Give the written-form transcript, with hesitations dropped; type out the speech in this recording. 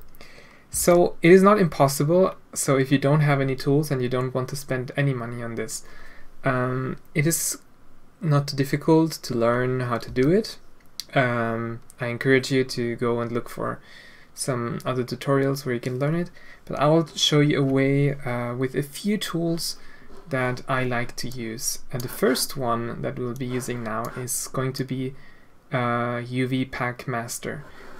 So it is not impossible. So if you don't have any tools and you don't want to spend any money on this, it is not too difficult to learn how to do it. I encourage you to go and look for some other tutorials where you can learn it, but I will show you a way with a few tools that I like to use. And the first one that we'll be using now is going to be UV Pack Master.